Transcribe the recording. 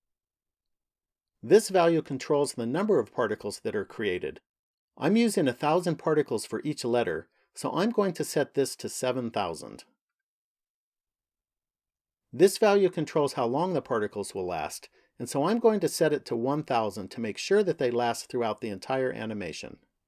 This value controls the number of particles that are created. I'm using 1,000 particles for each letter, so I'm going to set this to 7,000. This value controls how long the particles will last, and so I'm going to set it to 1,000 to make sure that they last throughout the entire animation.